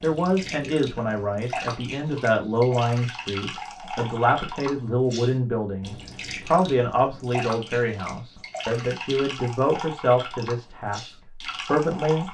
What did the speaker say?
There was, and is when I write, at the end of that low-lying street, a dilapidated little wooden building, probably an obsolete old ferry house, said that she would devote herself to this task fervently